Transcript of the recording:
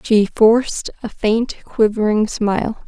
She forced a faint, quivering smile.